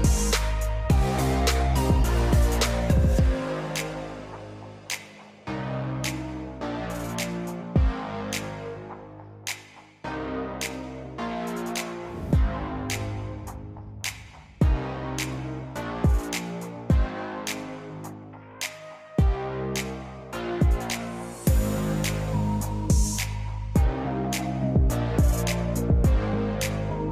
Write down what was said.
(no speech)